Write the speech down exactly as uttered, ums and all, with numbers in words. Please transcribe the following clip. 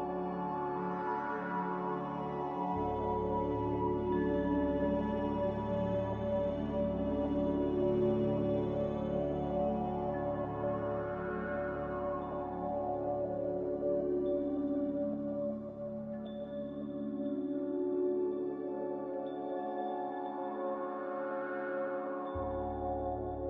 (no speech)